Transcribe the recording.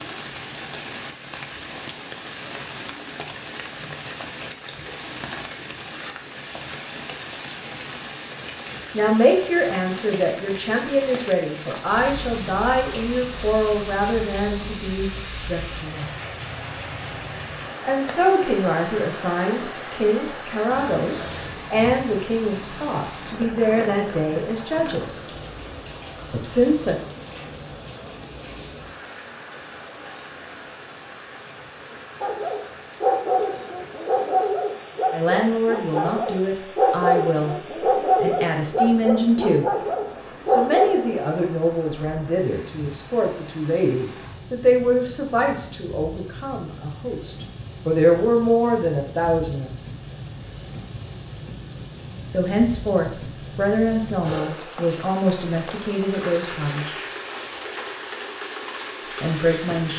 Now make your answer that your champion is ready, for I shall die in your quarrel rather than to be recreant." And so King Arthur assigned King Carados and the King of Scots to be there that day as judges. Since my landlord will not do it, I will, and add a steam engine too. So many of the other nobles ran thither to escort the two ladies, that they would have sufficed to overcome a host, for there were more than 1,000 of them. So henceforth Brother Anselmo was almost domesticated at Rose Cottage, and Break My Machine